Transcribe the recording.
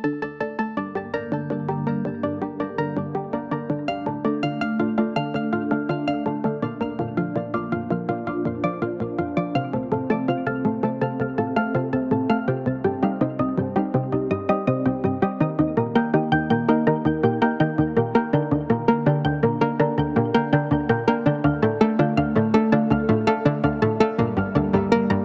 (no speech)